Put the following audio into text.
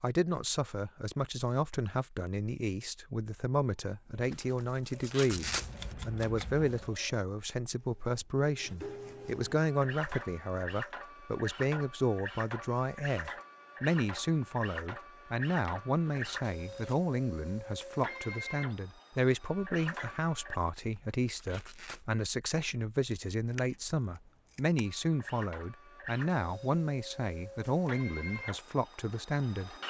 I did not suffer as much as I often have done in the east with the thermometer at 80 or 90 degrees, and there was very little show of sensible perspiration. It was going on rapidly, however, but was being absorbed by the dry air. Many soon followed, and now one may say that all England has flocked to the Standard. There is probably a house party at Easter, and a succession of visitors in the late summer. Many soon followed, and now one may say that all England has flocked to the Standard.